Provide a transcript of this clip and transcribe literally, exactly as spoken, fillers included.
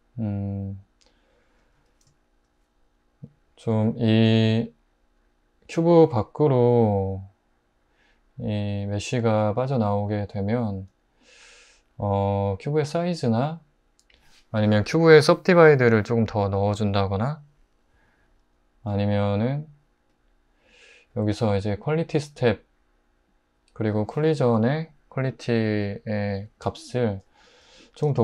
음, 좀 이 큐브 밖으로 이 메쉬가 빠져나오게 되면 어, 큐브의 사이즈나 아니면 큐브의 सब디바이드를 조금 더 넣어준다거나 아니면은 여기서 이제 퀄리티 스텝 그리고 콜리전의 퀄리티의 값을 좀 더